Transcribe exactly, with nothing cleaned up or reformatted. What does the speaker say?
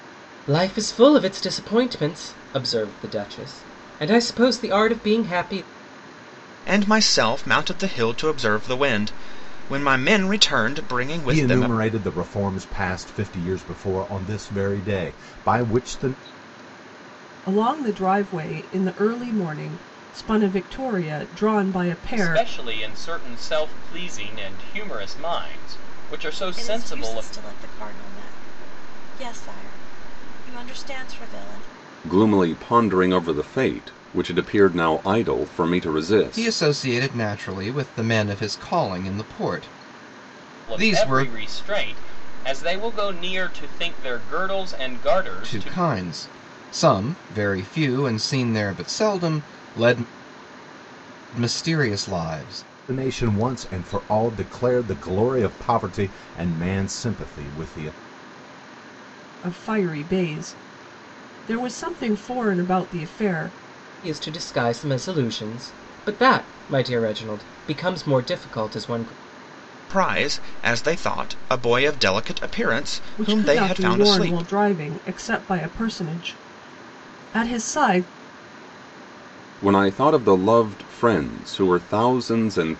"Life is full of its disappointments," observed the Duchess, "and I suppose the art of being happy—" And myself mounted the hill to observe the wind, when my men returned, bringing with them... He enumerated the reforms passed fifty years before on this very day, by which the... Along the driveway in the early morning spun a victoria drawn by a pair... Especially in certain self-pleasing and humorous minds, which are so it sensible... It is useless to let the Cardinal know. Yes, sire. You understand, Trevelyan. Gloomily pondering over the fate, which it appeared now idle for me to resist. He associated naturally with the men of his calling in the port. These every were restraint, as they will go near to think their girdles and garters two to kinds. Some, very few and seen there but seldom, led mysterious lives. The nation once and for all declared the glory of poverty and man's sympathy with the of fiery bays. There was something foreign about the affair. Is to disguise them as illusions, but that, my dear Reginald, becomes more difficult as one prize, as they thought, a boy of delicate appearance, which whom they had found asleep while driving, except by a personage at his side. When I thought of the loved friends who were thousands and